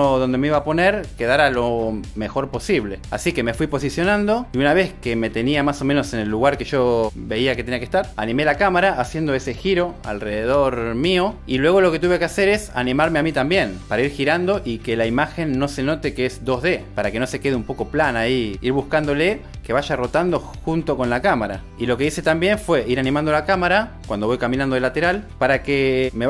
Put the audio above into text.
donde me iba a poner quedara lo mejor posible. Así que me fui posicionando y una vez que me tenía más o menos en el lugar que yo veía que tenía que estar, animé la cámara haciendo ese giro alrededor mío, y luego lo que tuve que hacer es animarme a mí también para ir girando y que la imagen no se note que es 2D, para que no se quede un poco plana ahí, ir buscándole que vaya rotando junto con la cámara. Y lo que hice también fue ir animando la cámara cuando voy caminando de lateral para que me